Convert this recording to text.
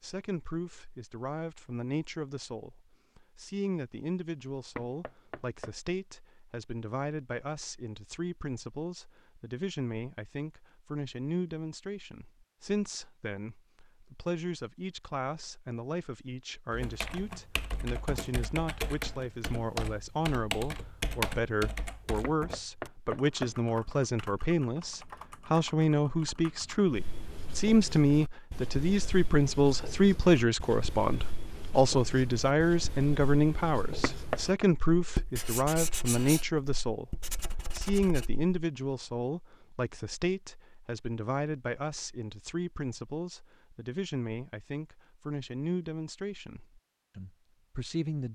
Second proof is derived from the nature of the soul, seeing that the individual soul, like the state, has been divided by us into 3 principles. The division may, I think, furnish a new demonstration. Since, then, the pleasures of each class and the life of each are in dispute, and the question is not which life is more or less honorable, or better or worse, but which is the more pleasant or painless, how shall we know who speaks truly? It seems to me that to these 3 principles 3 pleasures correspond, also 3 desires and governing powers. Second proof is derived from the nature of the soul, seeing that the individual soul, like the state, has been divided by us into 3 principles. The division may, I think, furnish a new demonstration. Perceiving the